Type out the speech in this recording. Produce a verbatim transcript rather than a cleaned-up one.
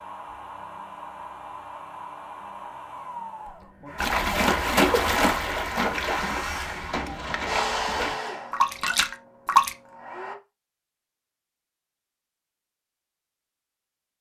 (no speech)